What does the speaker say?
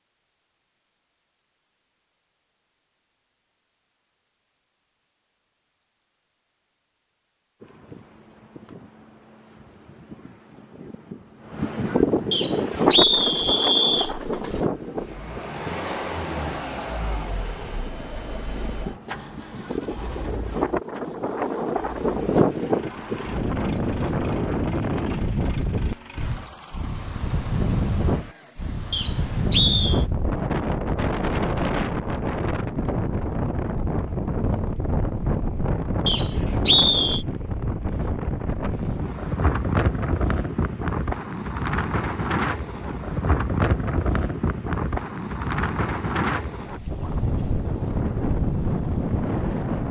(no speech)